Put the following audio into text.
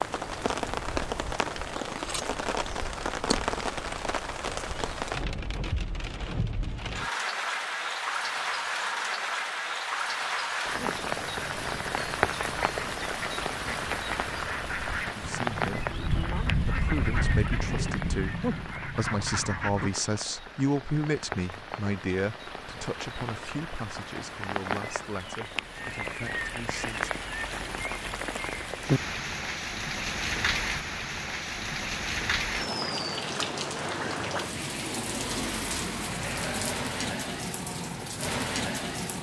May be trusted to. As my sister Harvey says, you will permit me, my dear, to touch upon a few passages in your last letter that affect me since...